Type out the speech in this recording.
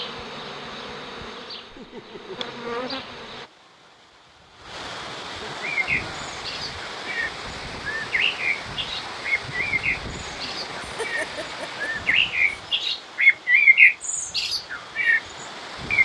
(no speech)